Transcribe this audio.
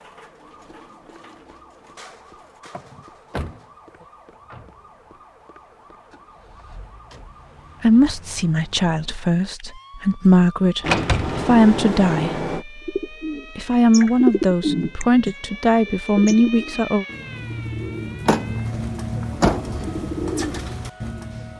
I must see my child first, and Margaret, if I am to die. If I am one of those appointed to die before many weeks are over.